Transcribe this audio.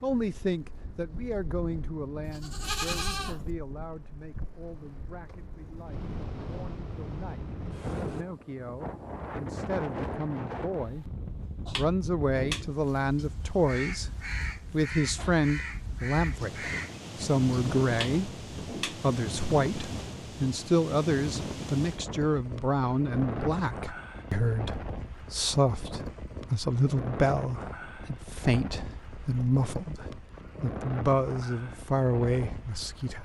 Only think that we are going to a land where we shall be allowed to make all the racket we like from morning till night. Pinocchio, instead of becoming a boy, runs away to the land of toys with his friend Lamprick. Some were gray, others white, and still others a mixture of brown and black. I heard soft as a little bell, and faint and muffled like the buzz of a faraway mosquito.